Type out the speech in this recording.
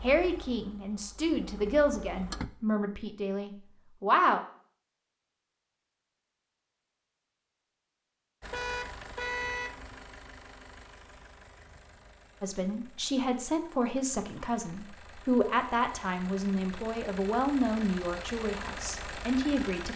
"Harry King and stewed to the gills again," murmured Pete Daly. "Wow." Husband, she had sent for his second cousin, who at that time was in the employ of a well-known New York jewelry house, and he agreed to